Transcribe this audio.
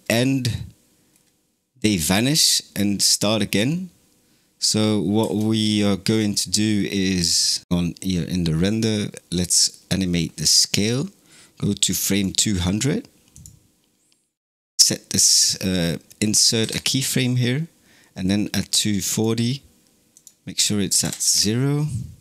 end, they vanish and start again. So what we are going to do is on here in the render, let's animate the scale. Go to frame 200. Set this, insert a keyframe here, and then at 240, make sure it's at 0.